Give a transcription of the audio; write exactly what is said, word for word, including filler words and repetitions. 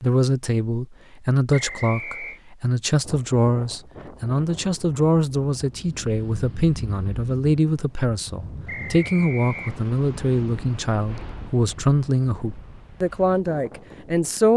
There was a table, and a Dutch clock, and a chest of drawers, and on the chest of drawers there was a tea tray with a painting on it of a lady with a parasol, taking a walk with a military-looking child who was trundling a hoop. The Klondike, and so